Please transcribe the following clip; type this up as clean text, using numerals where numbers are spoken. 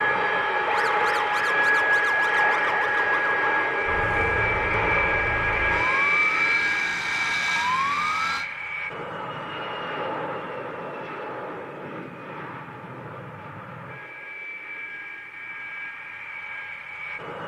(no speech)